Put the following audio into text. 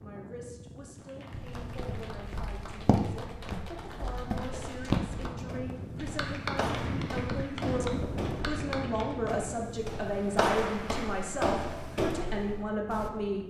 My wrist was still painful when I tried to use it, but the far more serious injury presented by the elbow portal was no longer a subject of anxiety to myself or to anyone about me.